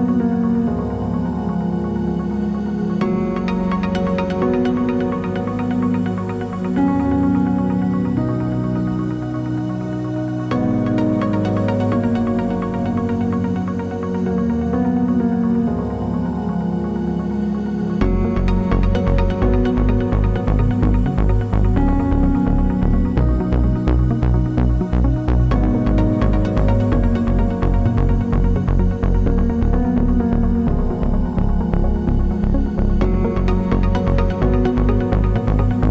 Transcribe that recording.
(no speech)